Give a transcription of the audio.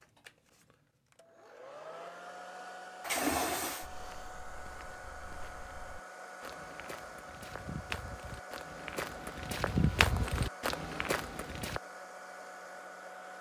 (no speech)